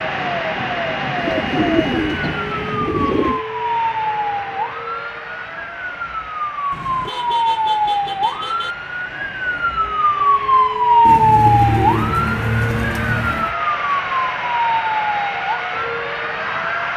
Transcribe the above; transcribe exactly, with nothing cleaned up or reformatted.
(no speech)